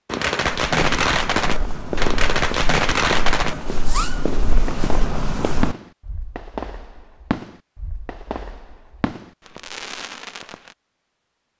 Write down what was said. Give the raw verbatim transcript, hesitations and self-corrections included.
(no speech)